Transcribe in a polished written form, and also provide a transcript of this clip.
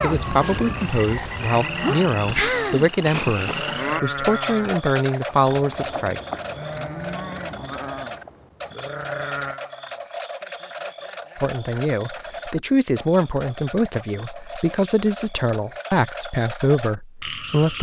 It was probably composed whilst Nero, the wicked emperor, was torturing and burning the followers of Christ. Important than you. The truth is more important than both of you, because it is eternal. Facts passed over, unless